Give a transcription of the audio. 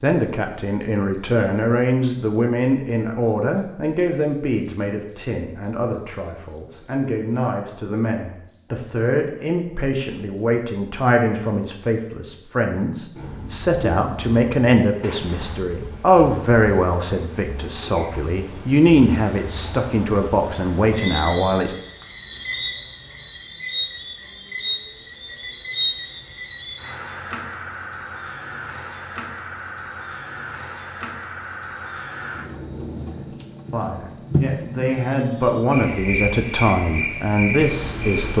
Then the captain in return arranged the women in order, and gave them beads made of tin and other trifles, and gave knives to the men. The third, impatiently waiting tidings from his faithless friends, set out to make an end of this mystery. "Oh, very well," said Victor sulkily. "You needn't have it stuck into a box and wait an hour while it's..." Yet they had but one of these at a time, and this is